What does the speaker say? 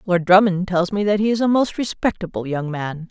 Lord Drummond tells me that he is a most respectable young man.